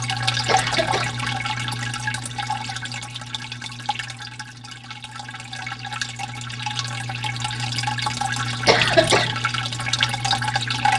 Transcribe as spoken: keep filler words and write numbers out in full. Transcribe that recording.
(no speech)